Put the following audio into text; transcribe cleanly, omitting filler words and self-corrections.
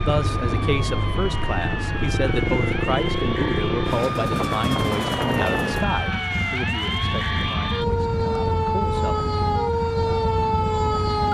Thus, as a case of first class, he said that both Christ and Buddha were called by the divine voice coming out of the sky, as if you would expect the divine voice to come out of the coal cellar.